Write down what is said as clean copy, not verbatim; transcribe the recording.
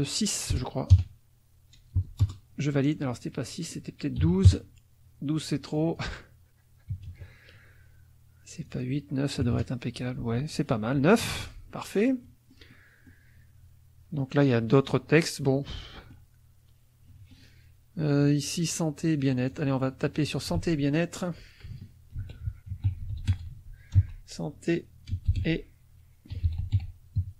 6, je crois. Je valide. Alors, c'était pas 6, c'était peut-être 12. 12, c'est trop. C'est pas 8, 9, ça devrait être impeccable. Ouais, c'est pas mal. 9, parfait. Donc là, il y a d'autres textes. Bon. Ici, santé et bien-être. Allez, on va taper sur santé et bien-être. Santé et